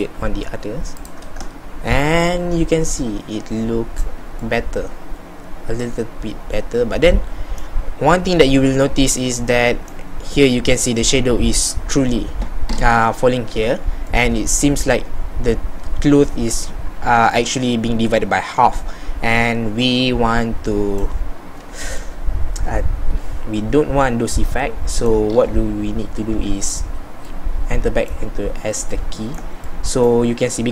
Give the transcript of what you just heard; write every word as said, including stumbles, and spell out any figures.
on the others, and you can see it look better, a little bit better. But then one thing that you will notice is that here you can see the shadow is truly uh, falling here, and it seems like the cloth is uh, actually being divided by half, and we want to uh, we don't want those effects. So what do we need to do is enter back into as the key. So you can see